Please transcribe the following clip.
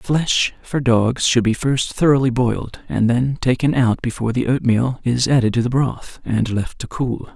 Flesh for dogs should be first thoroughly boiled and then taken out before the oatmeal is added to the broth and left to cool.